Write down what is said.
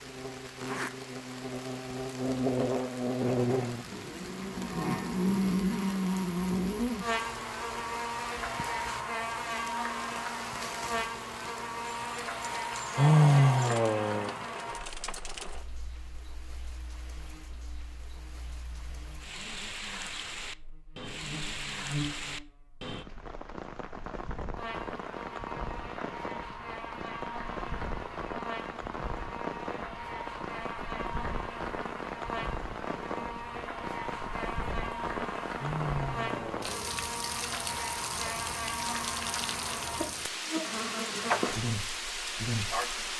(no speech)